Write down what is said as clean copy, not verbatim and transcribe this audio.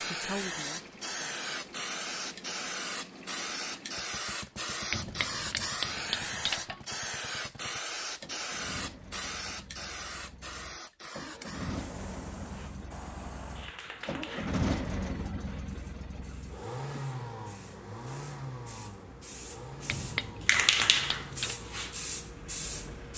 He told me.